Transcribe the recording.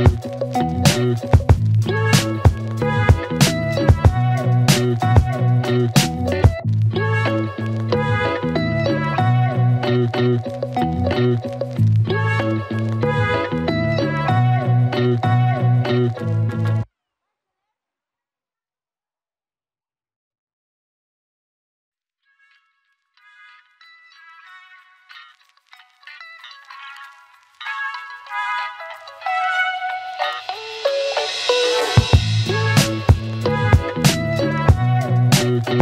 (no speech)